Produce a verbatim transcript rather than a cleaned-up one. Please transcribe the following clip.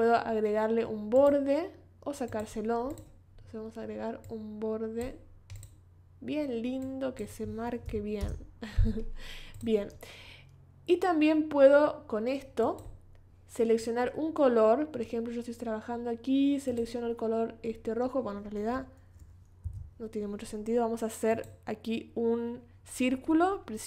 Puedo agregarle un borde o sacárselo. Entonces vamos a agregar un borde bien lindo que se marque bien. Bien. Y también puedo con esto seleccionar un color. Por ejemplo, yo estoy trabajando aquí, selecciono el color este rojo. Bueno, en realidad no tiene mucho sentido. Vamos a hacer aquí un círculo.